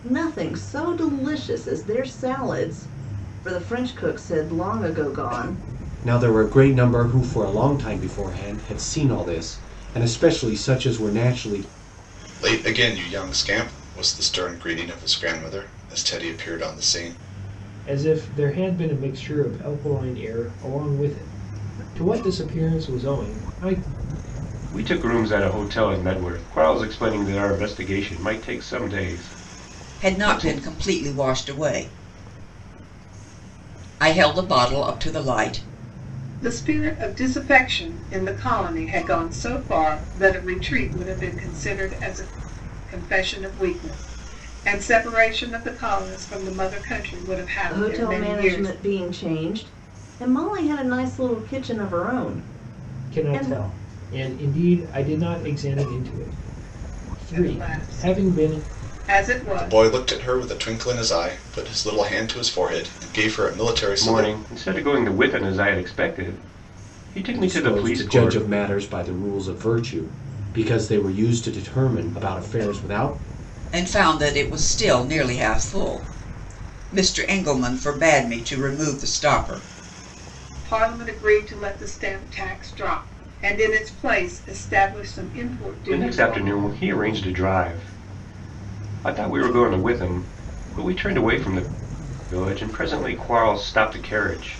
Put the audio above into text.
Nothing so delicious as their salads, for the French cooks had long ago gone. Now there were a great number who for a long time beforehand had seen all this, and especially such as were naturally... "Late again, you young scamp," was the stern greeting of his grandmother, as Teddy appeared on the scene. As if there had been a mixture of alkaline air along with it. To what this appearance was owing, We took rooms at a hotel in Medworth, Quarles explaining that our investigation might take some days. Had not been completely washed away. I held the bottle up to the light. The spirit of disaffection in the colony had gone so far that a retreat would have been considered as a confession of weakness, and separation of the colonists from the mother country would have happened in many years. Hotel management being changed, and Molly had a nice little kitchen of her own. Cannot tell, and indeed I did not examine into it. 3. Having been... As it was. The boy looked at her with a twinkle in his eye, put his little hand to his forehead, and gave her a military salute. Morning. Instead of going the whipping as I had expected, he took me to the police court. Judge of matters by the rules of virtue, because they were used to determine about affairs without... And found that it was still nearly half full. Mr. Engelman forbade me to remove the stopper. Parliament agreed to let the stamp tax drop, and in its place established some import duty. The next afternoon, he arranged a drive. I thought we were going with him, but we turned away from the village, and presently Quarles stopped the carriage.